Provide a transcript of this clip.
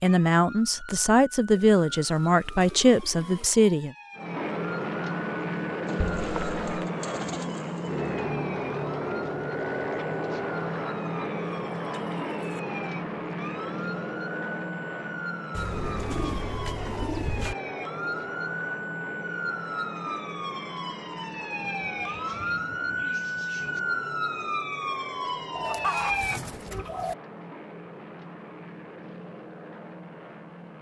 In the mountains, the sites of the villages are marked by chips of obsidian.